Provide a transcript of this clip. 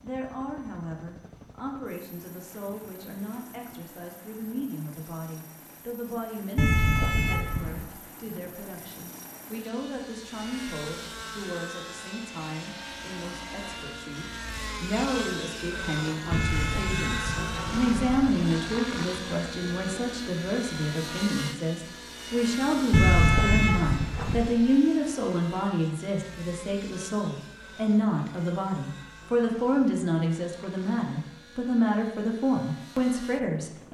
There are, however, operations of the soul which are not exercised through the medium of the body, though the body ministers, as it were, to their production. We know that this charming poet, who was at the same time in most expertly, narrowly escaped hanging on 2 occasions. In examining the truth of this question where such diversity of opinion exists, we shall do well to bear in mind that the union of soul and body exists for the sake of the soul, and not of the body. For the form does not exist for the matter, but the matter for the form. Whence fritters,